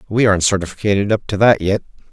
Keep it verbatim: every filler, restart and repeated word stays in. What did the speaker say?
We aren't certificated up to that yet.